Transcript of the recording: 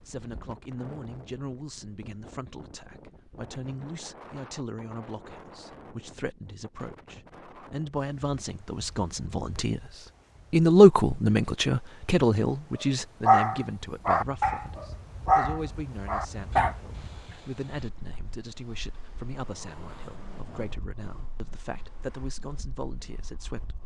7 o'clock in the morning, General Wilson began the frontal attack by turning loose the artillery on a blockhouse, which threatened his approach, and by advancing the Wisconsin Volunteers. In the local nomenclature, Kettle Hill, which is the name given to it by the Rough Riders, has always been known as San Juan Hill, with an added name to distinguish it from the other San Juan Hill of greater renown, of the fact that the Wisconsin Volunteers had swept